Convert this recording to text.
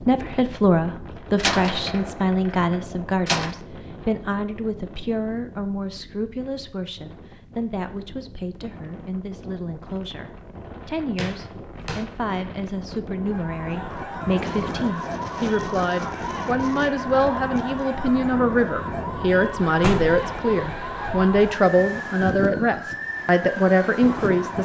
Never had Flora, the fresh and smiling goddess of gardeners, been honored with a purer or more scrupulous worship than that which was paid to her in this little enclosure. 10 years, and 5 as a supernumerary make 15, he replied. One might as well have an evil opinion of a river. Here it's muddy, there it's clear. One day troubled, another at rest. That whatever increase the